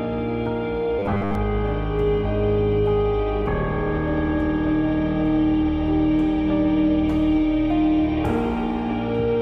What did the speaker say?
(no speech)